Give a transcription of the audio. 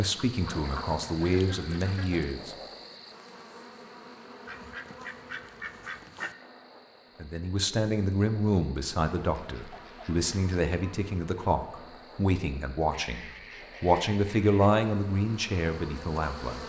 speaking to him across the waves of many years. And then he was standing in the grim room beside the doctor, listening to the heavy ticking of the clock, waiting and watching the figure lying on the green chair beneath the lamplight.